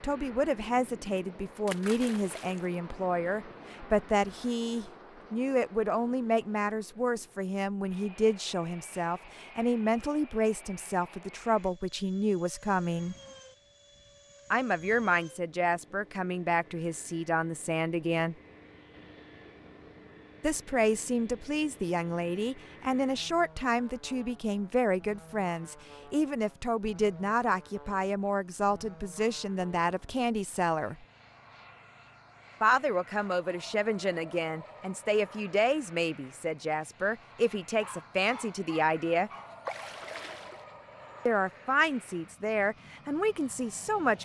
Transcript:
Toby would have hesitated before meeting his angry employer, but that he knew it would only make matters worse for him when he did show himself, and he mentally braced himself for the trouble which he knew was coming. "I'm of your mind," said Jasper, coming back to his seat on the sand again. This praise seemed to please the young lady, and in a short time the two became very good friends, even if Toby did not occupy a more exalted position than that of candy seller. "Father will come over to Scheveningen again and stay a few days, maybe," said Jasper, "if he takes a fancy to the idea. There are fine seats there, and we can see so much